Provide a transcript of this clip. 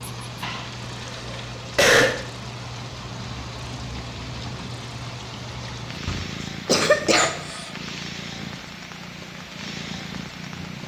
(no speech)